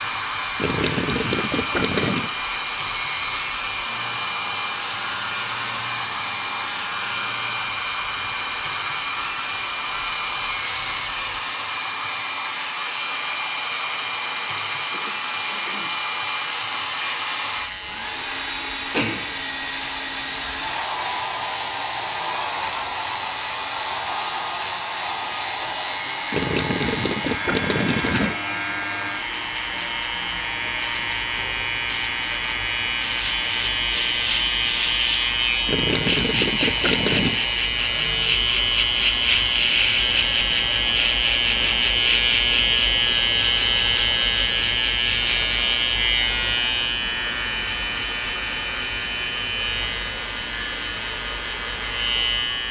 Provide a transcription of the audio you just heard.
(no speech)